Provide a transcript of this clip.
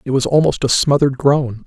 It was almost a smothered groan.